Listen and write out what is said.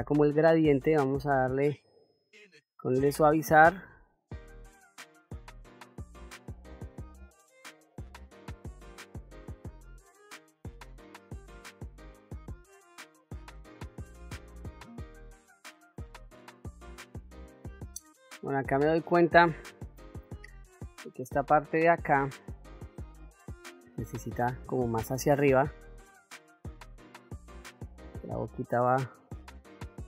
Como el gradiente, vamos a darle con el de suavizar. Bueno, acá me doy cuenta de que esta parte de acá necesita como más hacia arriba. La boquita va